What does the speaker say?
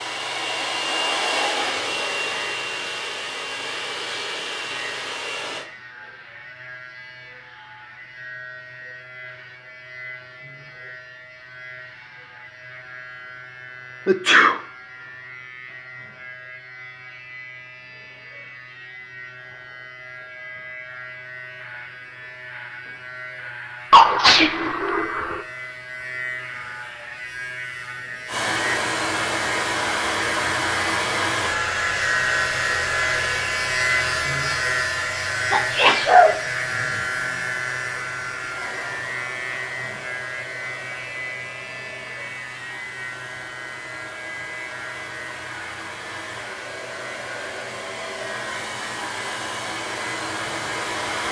(no speech)